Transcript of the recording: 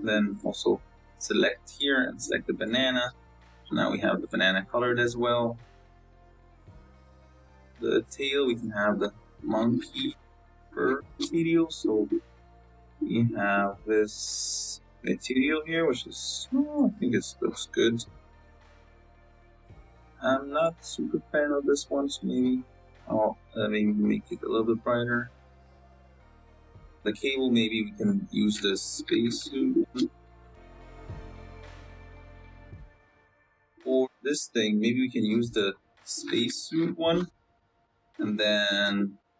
Then also select here and select the banana. So now we have the banana colored as well. The tail, we can have the monkey fur material. So we have this material here, which is, I think it looks good. I'm not super fan of this one, so maybe I'll maybe make it a little bit brighter. The cable, maybe we can use the spacesuit. For this thing, maybe we can use the spacesuit one. And then